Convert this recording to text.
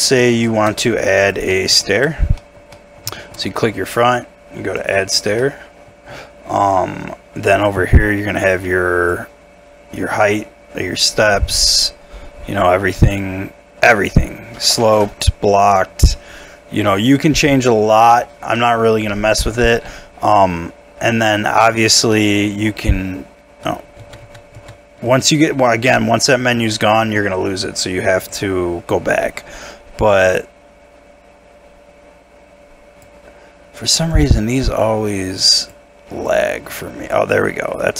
say you want to add a stair. So you click your front, you go to add stair. Then over here you're gonna have your height, your steps, you know, everything sloped, blocked. You know, you can change a lot. I'm not really gonna mess with it. And then obviously you can, once you get, well, again, once that menu's gone, you're gonna lose it, so you have to go back. But for some reason these always lag for me. Oh, there we go. That's